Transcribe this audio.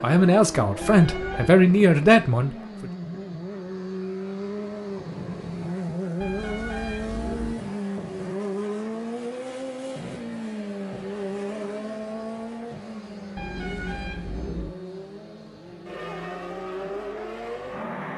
I am an Air Scout, friend, and very near to that one.